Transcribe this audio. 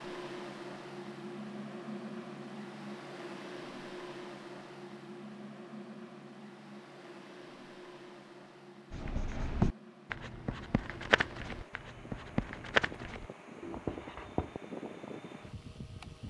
(no speech)